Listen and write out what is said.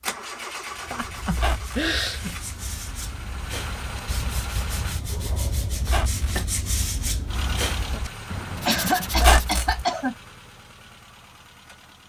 (no speech)